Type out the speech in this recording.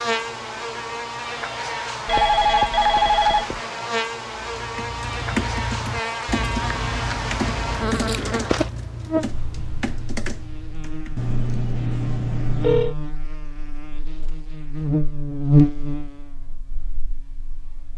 (no speech)